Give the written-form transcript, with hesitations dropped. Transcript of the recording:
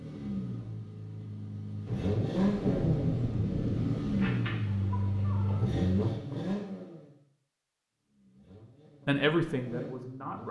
And everything that was not